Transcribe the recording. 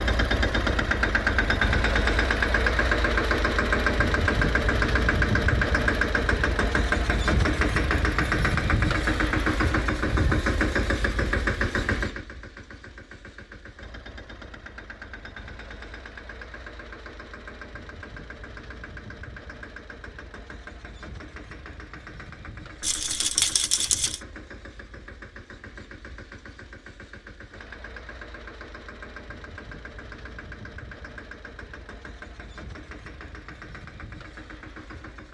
(no speech)